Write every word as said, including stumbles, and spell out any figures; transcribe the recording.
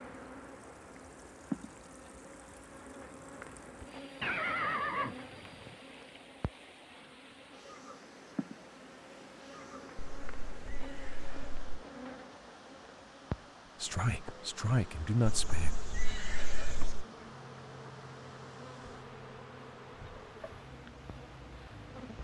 Strike, strike, and do not spare.